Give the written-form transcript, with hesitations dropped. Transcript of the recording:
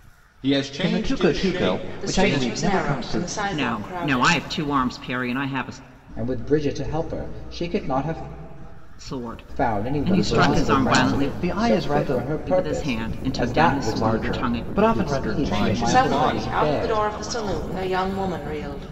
He has changed his shape. Which I believe never comes to No, I have 2 arms, Perry, and I have a... And with Bridget to help her, she could not have... sword. Found anyone. And he struck his arm violently. The eye is rather with his hand and took down his sword, tongue it. But often rendered blind. Out the door of the saloon, a young woman reeled.